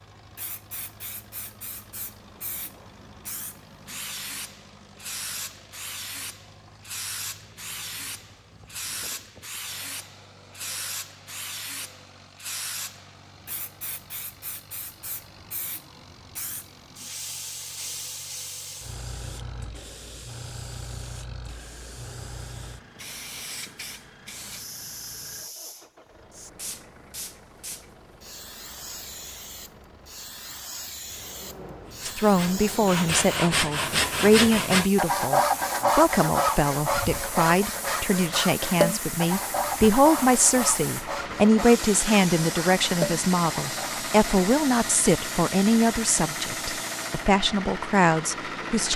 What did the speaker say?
Throne before him sat Ethel, radiant and beautiful. "Welcome, old fellow," Dick cried, turning to shake hands with me. "Behold my Circe," and he waved his hand in the direction of his model. "Ethel will not sit for any other subject." The fashionable crowds, whose